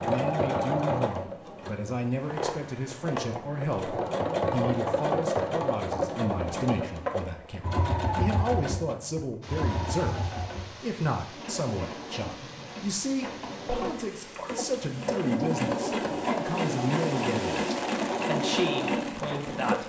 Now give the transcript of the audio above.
Man may do wrong, but as I never expected his friendship or help, he neither falls or rises in my estimation on that account. He had always thought Sybil very reserved, if not somewhat shy. You see, politics are such a dirty business, all kinds of men games. And she claimed that.